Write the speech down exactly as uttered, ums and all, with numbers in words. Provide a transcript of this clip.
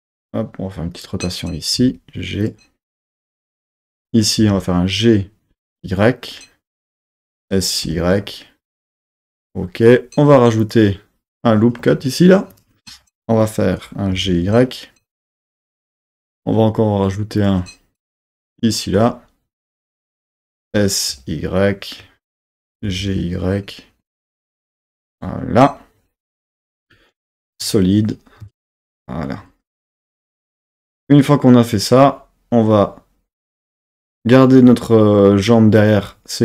Hop, on va faire une petite rotation ici, G. Ici, on va faire un G, Y, S, Y. Ok, on va rajouter un loop cut ici, là. On va faire un G, Y. On va encore en rajouter un ici, là. S, Y, G, Y. Voilà. Solide. Voilà. Une fois qu'on a fait ça, on va garder notre jambe derrière.